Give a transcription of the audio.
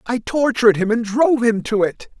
I tortured him and drove him to it.